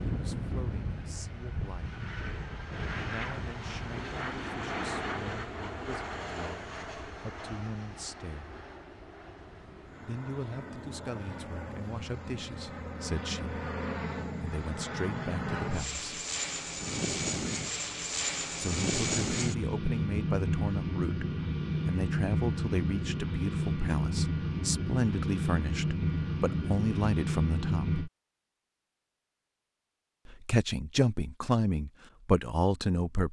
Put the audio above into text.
It was floating in a sea of light. Now and then shiny artificial swirling inquisitively up to him and stared. "Then you will have to do scullion's work and wash up dishes," said she, and they went straight back to the palace. So he took her through the opening made by the torn-up root, and they traveled till they reached a beautiful palace, splendidly furnished, but only lighted from the top. Catching, jumping, climbing, but all to no purpose.